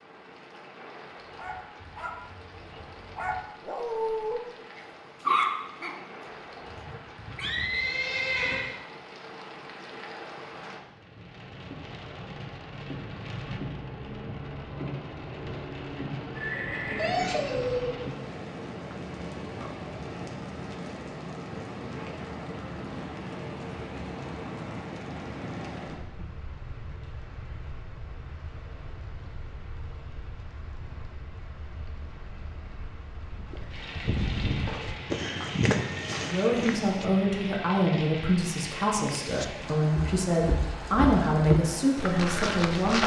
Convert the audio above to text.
rode himself over to the island where the princess's castle stood. She said, "I know how to make a soup that has such a long